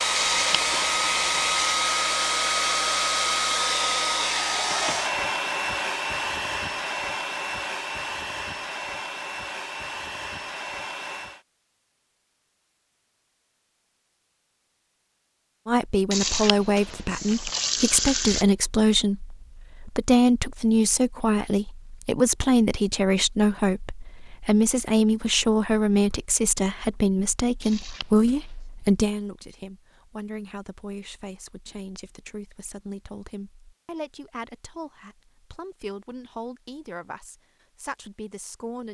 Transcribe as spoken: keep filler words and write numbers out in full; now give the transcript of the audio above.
Might be when Apollo waved the baton, he expected an explosion. But Dan took the news so quietly, it was plain that he cherished no hope, and Missus Amy was sure her romantic sister had been mistaken. "Will you?" And Dan looked at him, wondering how the boyish face would change if the truth were suddenly told him. "I let you add a tall hat. Plumfield wouldn't hold either of us. Such would be the scorn